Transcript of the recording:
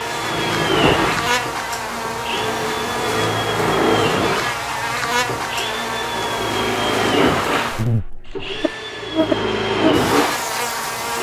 (no speech)